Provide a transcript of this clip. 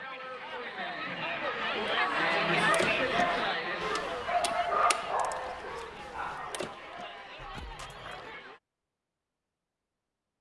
(no speech)